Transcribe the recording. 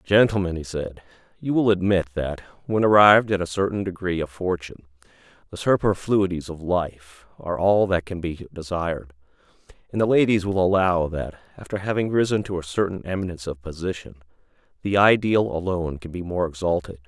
"Gentlemen," he said, "you will admit that, when arrived at a certain degree of fortune, the superfluities of life are all that can be desired. And the ladies will allow that, after having risen to a certain eminence of position, the ideal alone can be more exalted.